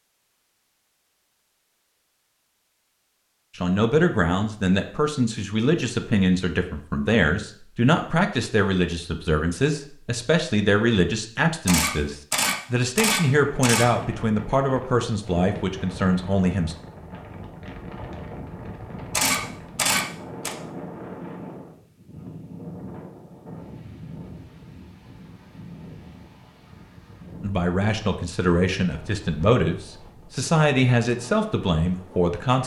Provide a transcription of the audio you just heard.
On no better grounds than that persons whose religious opinions are different from theirs do not practice their religious observances, especially their religious abstinences. The distinction here pointed out between the part of a person's life which concerns only himself by rational consideration of distant motives, society has itself to blame for the consequences.